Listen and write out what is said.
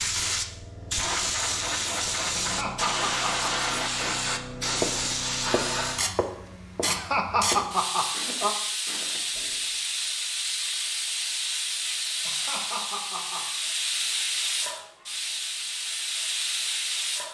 (no speech)